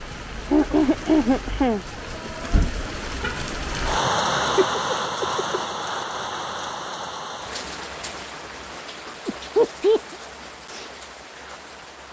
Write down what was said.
(no speech)